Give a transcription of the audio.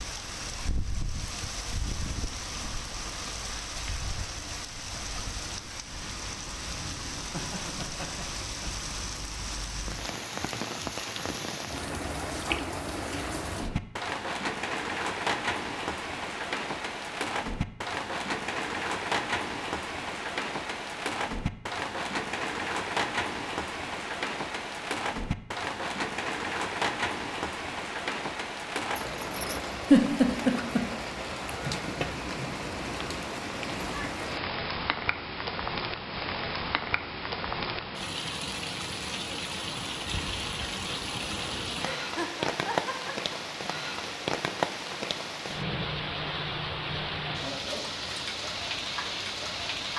(no speech)